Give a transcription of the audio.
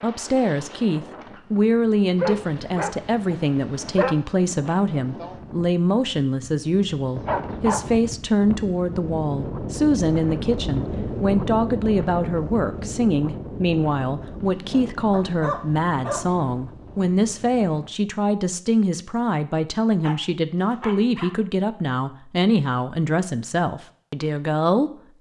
Upstairs, Keith, wearily indifferent as to everything that was taking place about him, lay motionless as usual, his face turned toward the wall. Susan, in the kitchen, went doggedly about her work, singing, meanwhile, what Keith called her mad song. When this failed, she tried to sting his pride by telling him she did not believe he could get up now, anyhow, and dress himself. "Dear girl,"